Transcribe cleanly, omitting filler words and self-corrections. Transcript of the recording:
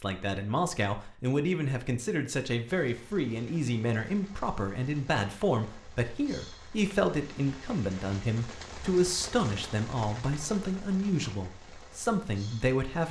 like that in Moscow, and would even have considered such a very free and easy manner improper and in bad form, but here he felt it incumbent on him to astonish them all by something unusual, something they would have